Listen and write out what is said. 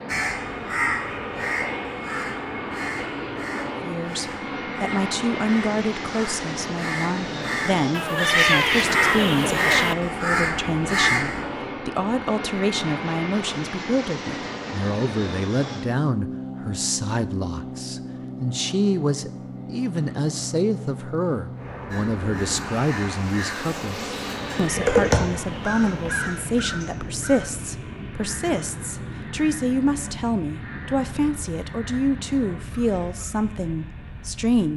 Fears that my too unguarded closeness might alarm her. Then, for this was my first experience of the shadow-folded transition, the odd alteration of my emotions bewildered me. Moreover, they let down her side locks, and she was, even as saith of her, one of her describers in these couplets. Apart from this abominable sensation that persists. Teresa, you must tell me, do I fancy it, or do you too feel something strange?